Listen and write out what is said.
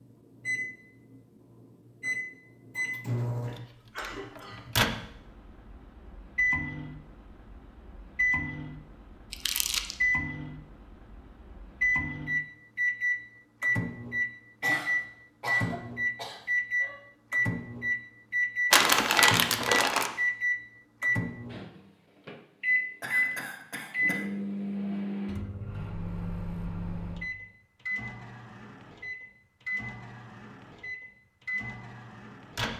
(no speech)